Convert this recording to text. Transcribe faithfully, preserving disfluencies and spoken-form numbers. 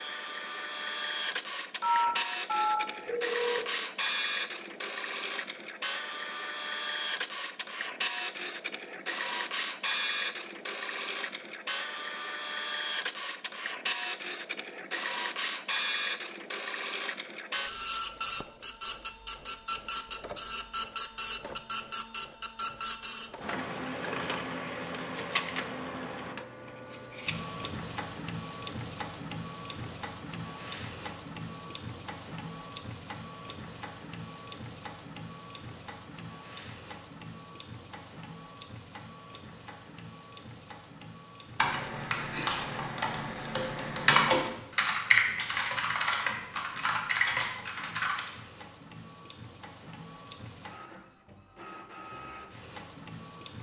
(no speech)